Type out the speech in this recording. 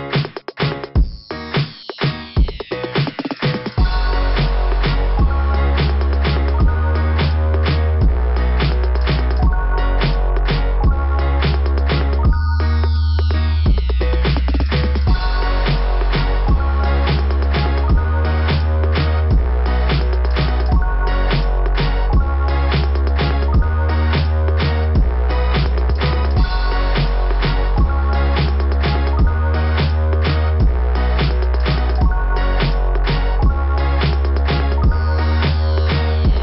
(no speech)